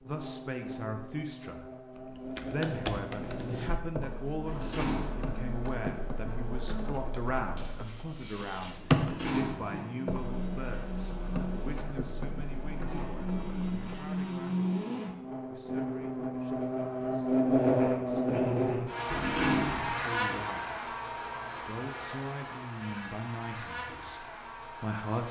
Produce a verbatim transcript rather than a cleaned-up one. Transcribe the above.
Thus spake Zarathustra. Then, however, it happened that all of a sudden he became aware that he was flocked around and fluttered around as if by innumerable birds, whizzing of so many wings with so great Well, so I dream by night, my heart